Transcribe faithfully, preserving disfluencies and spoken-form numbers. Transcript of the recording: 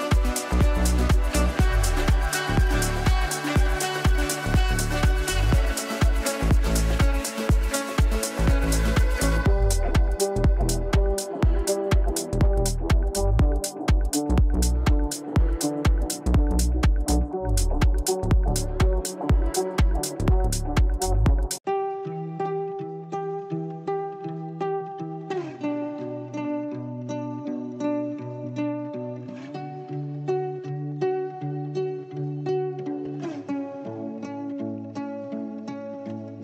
(no speech)